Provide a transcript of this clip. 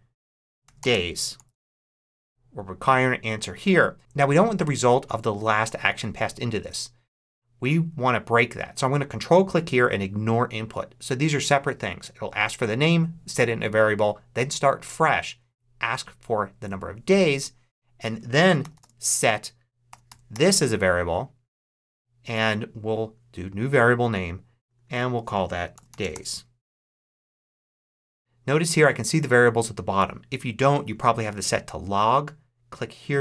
days. We're requiring an answer here. Now we don't want the result of the last action passed into this. We want to break that. So I'm going to Control click here and ignore input. So these are separate things. It'll ask for the name, set it in a variable, then start fresh. Ask for the number of days and then set this as a variable and we'll do new variable name and we'll call that days. Notice here I can see the variables at the bottom. If you don't, you probably have this set to log. Click here